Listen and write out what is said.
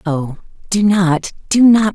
Oh, do not